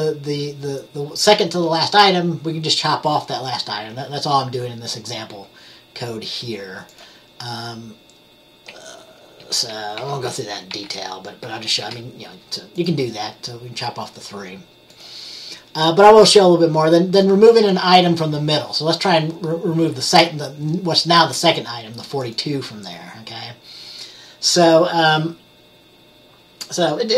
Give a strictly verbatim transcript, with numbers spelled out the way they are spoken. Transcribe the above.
the, the, the second to the last item, we can just chop off that last item. That, that's all I'm doing in this example code here. Um, uh, so I won't go through that in detail, but, but I'll just show, I mean, you know, so you can do that, so we can chop off the three. Uh, but I will show a little bit more than, than removing an item from the middle. So let's try and re remove the, second, the what's now the second item, the forty-two, from there, okay? So, um, so it,